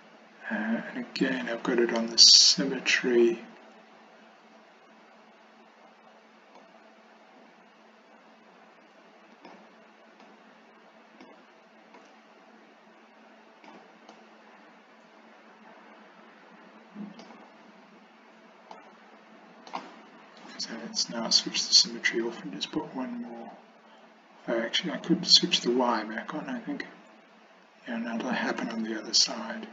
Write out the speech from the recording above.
And again, I've got it on the symmetry. Let's now switch the symmetry off and just put one more. Actually, I could switch the Y back on, I think. Yeah, and that'll happen on the other side.